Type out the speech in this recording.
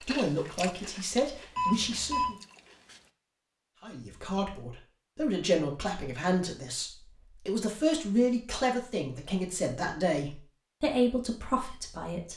Do I look like it, he said, and she certainly highly of cardboard. There was a general clapping of hands at this. It was the first really clever thing the king had said that day. They're able to profit by it.